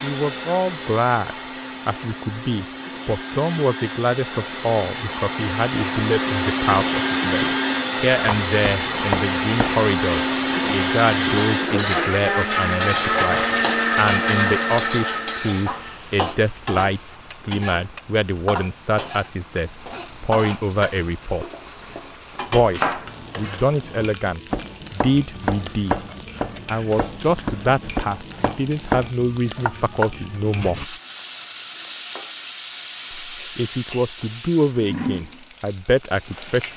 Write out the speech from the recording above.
We were all glad, as we could be, but Tom was the gladdest of all because he had a bullet in the calf of his leg. Here and there, in the green corridors, a guard dozed in the glare of an electric light, and in the office too, a desk light glimmered where the warden sat at his desk, poring over a report. Boys, we've done it elegant. Did we did. I was just that past. I didn't have no reasoning faculty no more. If it was to do over again, I bet I could fetch